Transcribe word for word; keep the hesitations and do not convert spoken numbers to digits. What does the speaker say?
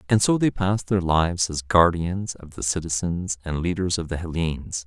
And so they passed their lives as guardians of the citizens and leaders of the Hellenes,